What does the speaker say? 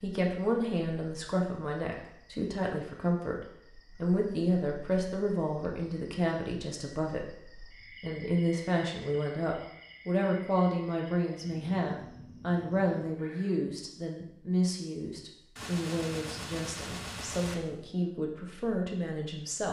He kept one hand on the scruff of my neck, too tightly for comfort, and with the other pressed the revolver into the cavity just above it. And in this fashion we went up. Whatever quality my brains may have, I'd rather they were used than misused, in the way of suggesting something he would prefer to manage himself.